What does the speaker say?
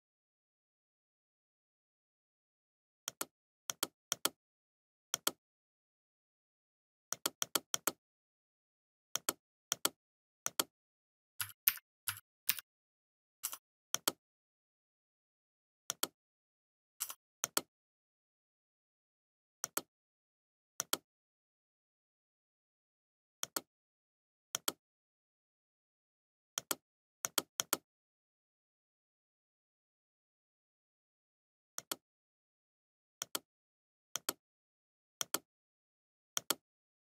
(no speech)